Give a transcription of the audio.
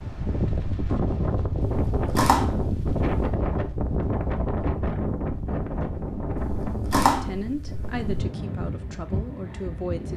Tenant, either to keep out of trouble or to avoid